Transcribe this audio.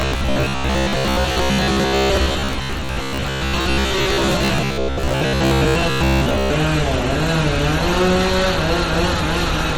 (no speech)